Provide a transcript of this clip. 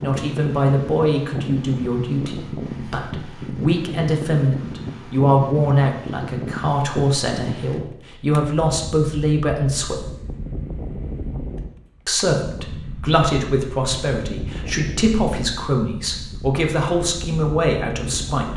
Not even by the boy could you do your duty, but, weak and effeminate, you are worn out like a cart horse at a hill. You have lost both labour and sweat. Servant, glutted with prosperity, should tip off his cronies, or give the whole scheme away out of spite.